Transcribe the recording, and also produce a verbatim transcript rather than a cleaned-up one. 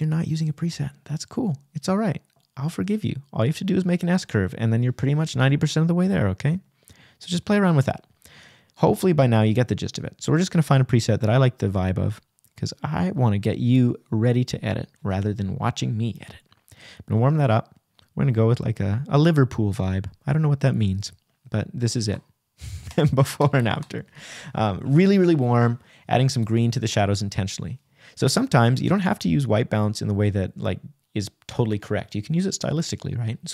you're not using a preset. That's cool. It's all right. I'll forgive you. All you have to do is make an S-curve, and then you're pretty much ninety percent of the way there, okay? So just play around with that. Hopefully by now you get the gist of it. So we're just going to find a preset that I like the vibe of, because I want to get you ready to edit rather than watching me edit. I'm going to warm that up. We're going to go with like a, a Liverpool vibe. I don't know what that means, but this is it. Before and after. Um, really, really warm, adding some green to the shadows intentionally. So sometimes you don't have to use white balance in the way that like is totally correct. You can use it stylistically, right? So